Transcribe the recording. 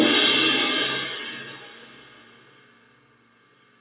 (no speech)